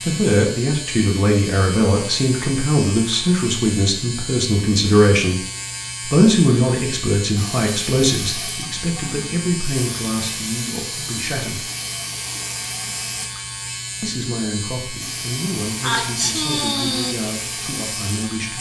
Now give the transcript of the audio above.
To her, the attitude of Lady Arabella seemed compounded of social sweetness and personal consideration. Those who were not experts in high explosives expected that every pane of glass in New York would be shattered. This is my own property, and no one has been consulted with regard to what I may wish to